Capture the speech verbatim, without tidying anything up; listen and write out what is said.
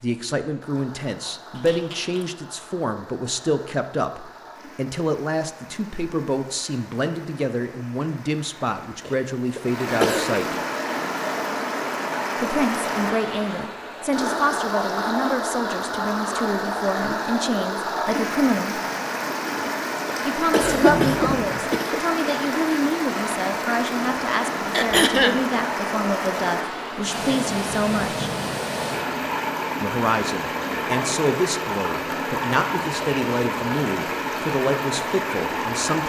The excitement grew intense. Betting changed its form, but was still kept up, until at last the two paper boats seemed blended together in one dim spot which gradually faded out of sight. The prince, in great anger, sent his foster-brother with a number of soldiers to bring his tutor before him, in chains, like a criminal. "You promised to love me always. Tell me that you really mean what you said, or I shall have to ask the fairy to give me back the form of the dove, which pleased you so much." The horizon, and saw this glow, but not with the steady light of the moon, for the light was fitful and sometimes